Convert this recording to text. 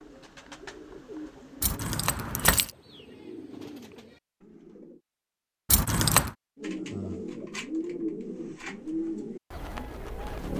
(no speech)